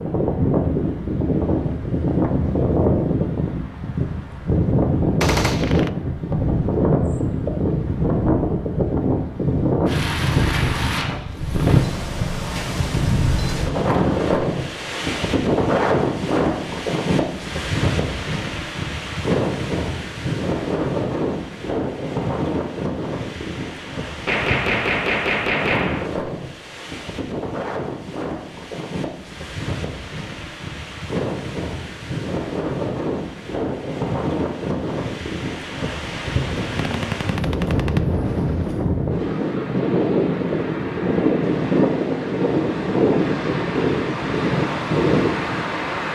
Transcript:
(no speech)